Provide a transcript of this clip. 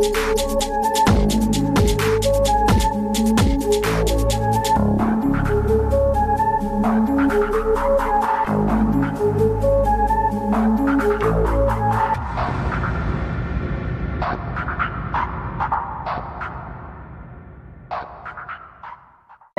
(no speech)